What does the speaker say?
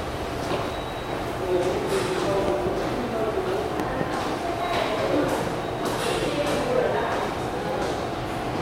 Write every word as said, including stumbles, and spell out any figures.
(no speech)